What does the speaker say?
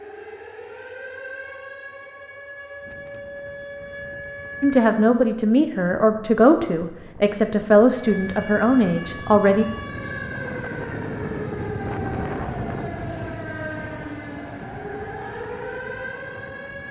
seemed to have nobody to meet her or to go to, except a fellow student of her own age, already